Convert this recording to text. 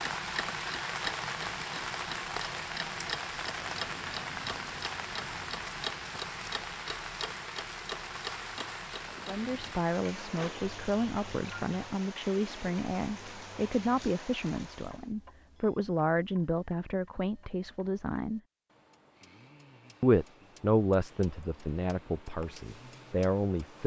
A slender spiral of smoke was curling upwards from it on the chilly spring air. It could not be a fisherman's dwelling, for it was large and built after a quaint, tasteful design. It no less than to the fanatical Parsi, they are only